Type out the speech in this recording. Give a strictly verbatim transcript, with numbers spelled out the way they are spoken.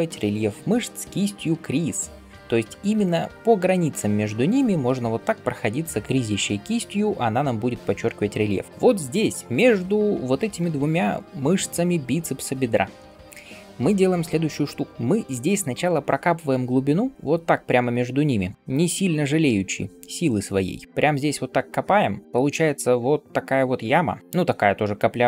рельеф мышц кистью Криз. То есть именно по границам между ними можно вот так проходиться кризящей кистью, она нам будет подчеркивать рельеф. Вот здесь, между вот этими двумя мышцами бицепса бедра, мы делаем следующую штуку. Мы здесь сначала прокапываем глубину, вот так прямо между ними, не сильно жалеючи силы своей. Прям здесь вот так копаем, получается вот такая вот яма, ну такая тоже капля